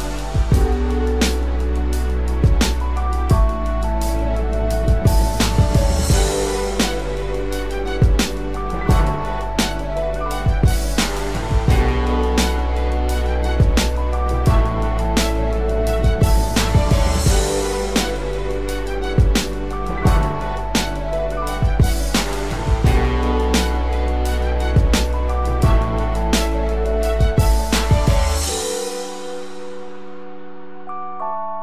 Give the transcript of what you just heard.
(no speech)